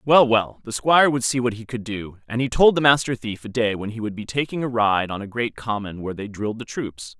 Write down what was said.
Well, the squire would see what he could do, and he told the master thief a day when he would be taking a ride on a great common where they drilled the troops.